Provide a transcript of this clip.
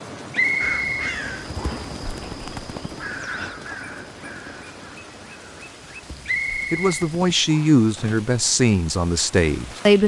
It was the voice she used in her best scenes on the stage.